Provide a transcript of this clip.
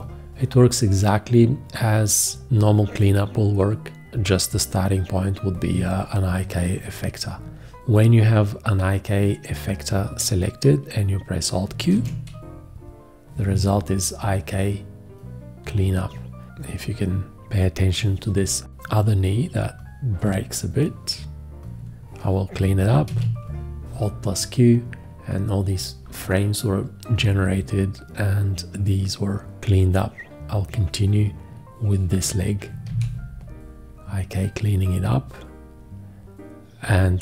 It works exactly as normal cleanup will work, just the starting point would be an IK effector. When you have an IK effector selected and you press Alt-Q, the result is IK cleanup. If you can pay attention to this other knee that breaks a bit, I will clean it up, Alt+Q, and all these frames were generated and these were cleaned up. I'll continue with this leg, IK cleaning it up, and